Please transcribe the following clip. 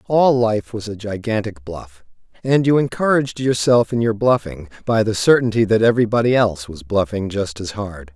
All life was a gigantic bluff, and you encouraged yourself in your bluffing by the certainty that everybody else was bluffing just as hard.